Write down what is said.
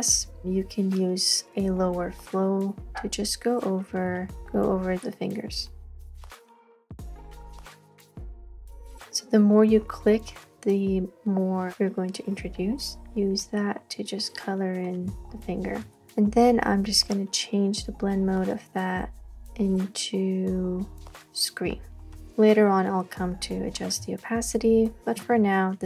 You can use a lower flow to just go over the fingers. So the more you click, the more you're going to introduce. Use that to just color in the finger. And then I'm just going to change the blend mode of that into screen. Later on, I'll come to adjust the opacity, but for now,